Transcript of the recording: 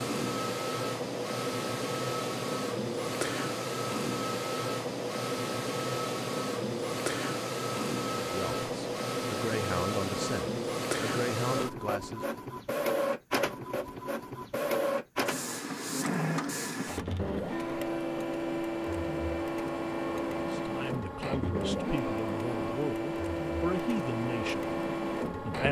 Greyhound on descent. A greyhound with glasses. I am the cleverest people in the whole world, or a heathen nation.